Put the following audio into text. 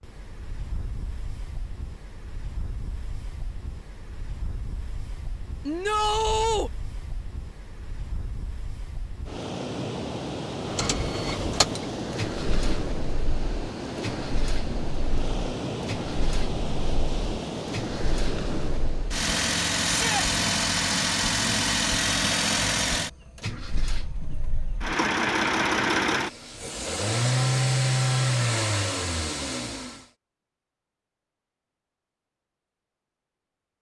No!